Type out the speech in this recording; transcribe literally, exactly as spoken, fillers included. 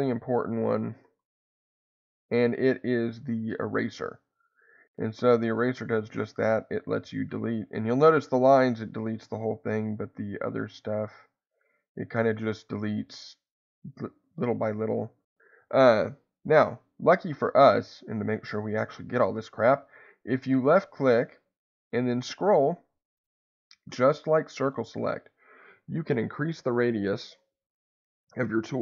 important one, and it is the eraser. And so the eraser does just that. It lets you delete, and you'll notice the lines, it deletes the whole thing, but the other stuff, it kind of just deletes little by little. Uh, now, lucky for us, and to make sure we actually get all this crap, if you left click and then scroll, just like circle select, you can increase the radius of your tool.